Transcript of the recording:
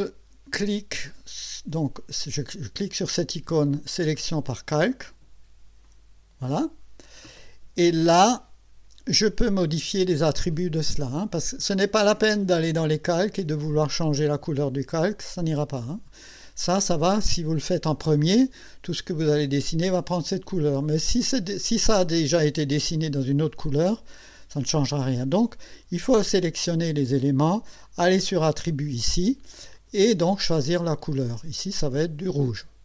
Je clique sur cette icône sélection par calque. Voilà. Et là, je peux modifier les attributs de cela, hein, parce que ce n'est pas la peine d'aller dans les calques et de vouloir changer la couleur du calque, ça n'ira pas. Hein. Ça va, si vous le faites en premier, tout ce que vous allez dessiner va prendre cette couleur. Mais si ça a déjà été dessiné dans une autre couleur, ça ne changera rien. Donc, il faut sélectionner les éléments, aller sur attributs ici, et donc choisir la couleur. Ici, ça va être du rouge.